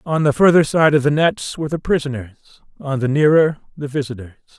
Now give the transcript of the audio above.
On the further side of the nets were the prisoners, on the nearer, the visitors.